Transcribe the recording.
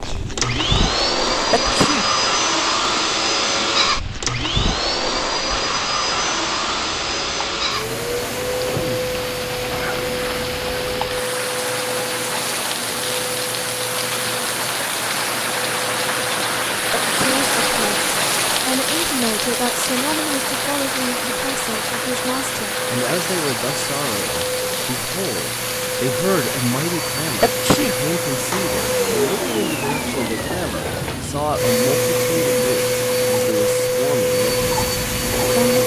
That Sir Norman was to follow him to the castle of his master. And as they were thus sorrowing, behold, they heard a mighty clamor. It came from Cedar, and looking in the direction of the clamor, saw a multitude of wolves, as they were swarming locusts. Then the